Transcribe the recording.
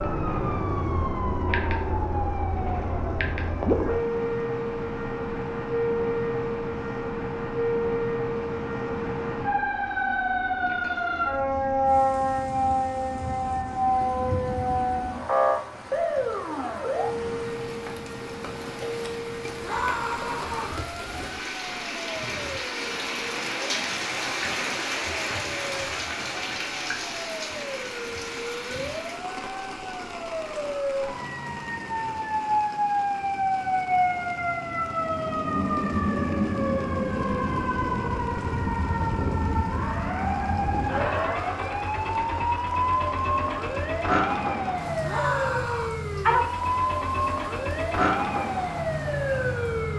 (no speech)